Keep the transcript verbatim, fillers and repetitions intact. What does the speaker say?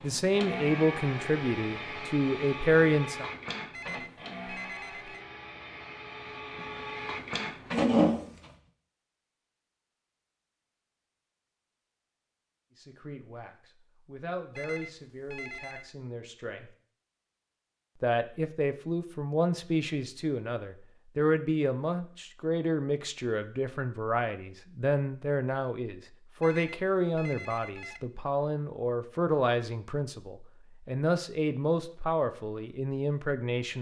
The same able contributor to Apiarian science. Secrete wax without very severely taxing their strength. That if they flew from one species to another, there would be a much greater mixture of different varieties than there now is, for they carry on their bodies the pollen or fertilizing principle, and thus aid most powerfully in the impregnation